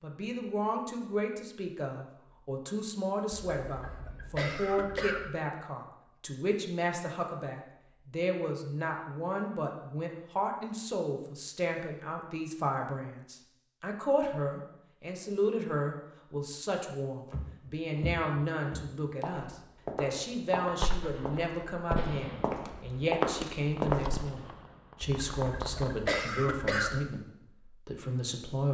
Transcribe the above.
But be the wrong too great to speak of, or too small to sweat about, from poor Kit Babcock to rich Master Huckaback, there was not one but went heart and soul for stamping out these firebrands. I caught her, and saluted her with such warmth, being now none to look at us, that she vowed she would never come out again, and yet she came the next morning. Chief Squawk discovered, verifying statement, that from the supply of